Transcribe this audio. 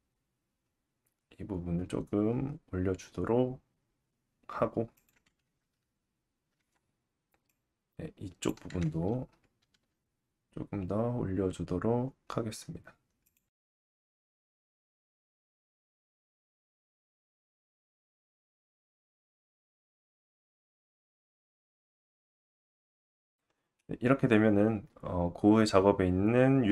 이 부분을 조금 올려주도록 하고, 네, 이쪽 부분도 조금 더 올려주도록 하겠습니다. 네, 이렇게 되면은 고의 작업에 있는